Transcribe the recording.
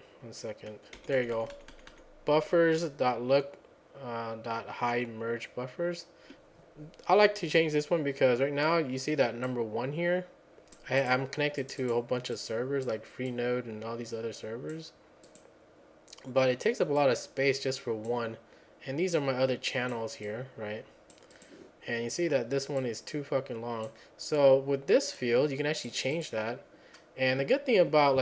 1 second. There you go. Buffers.look.hide merge buffers. I like to change this one because right now you see that number 1 here. I'm connected to a whole bunch of servers like Freenode and all these other servers, but it takes up a lot of space just for one. And these are my other channels here, right? And you see that this one is too fucking long. So with this field, you can actually change that. And the good thing about